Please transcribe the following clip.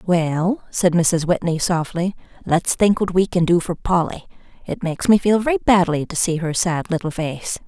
"Well," said Mrs. Whitney softly, "let's think what we can do for Polly. It makes me feel very badly to see her sad little face."